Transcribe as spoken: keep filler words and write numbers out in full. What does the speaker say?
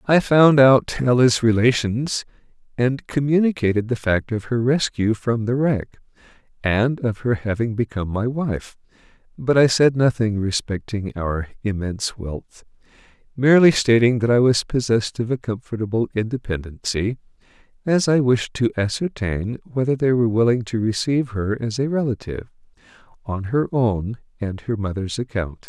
I found out Ella's relations and communicated the fact of her rescue from the wreck, and of her having become my wife. But I said nothing respecting our immense wealth, merely stating that I was possessed of a comfortable independency, as I wished to ascertain whether they were willing to receive her as a relative, on her own and her mother's account.